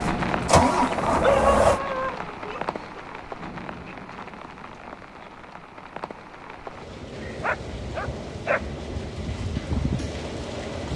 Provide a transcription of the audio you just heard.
(no speech)